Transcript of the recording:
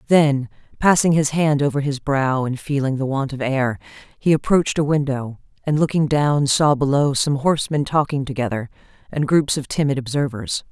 Then, passing his hand over his brow and feeling the want of air, he approached a window, and looking down saw below some horsemen talking together, and groups of timid observers.